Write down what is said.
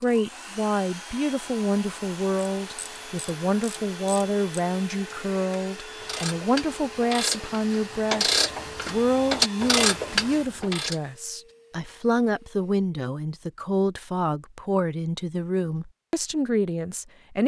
great, wide, beautiful, wonderful world, with the wonderful water round you curled, and the wonderful grass upon your breast, world, you are beautifully dressed. I flung up the window, and the cold fog poured into the room. First ingredients, and